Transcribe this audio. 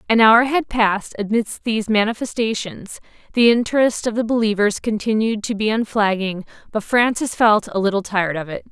An hour had passed. Amidst these manifestations, the interest of the believers continued to be unflagging, but Francis felt a little tired of it.